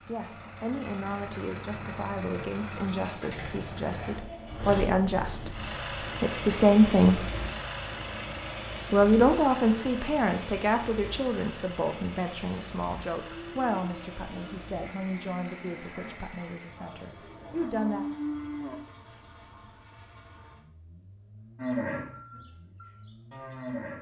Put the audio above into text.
Yes, any immorality is justifiable against injustice, he suggested, or the unjust. It's the same thing. Well, you don't often see parents take after their children, said Bolton, venturing a small joke. Well, Mr. Putney, he said, when he joined the group of which Putney was the center, you've done that.